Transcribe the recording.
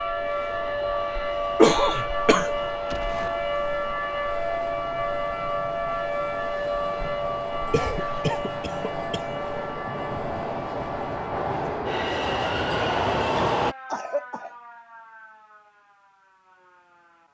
(no speech)